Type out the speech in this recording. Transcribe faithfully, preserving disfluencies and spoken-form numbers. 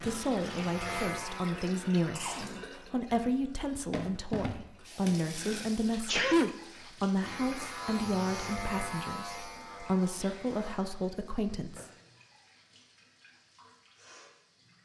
The soul alight first on things nearest, on every utensil and toy, on nurses and domestics, on the house and yard and passengers, on the circle of household acquaintance,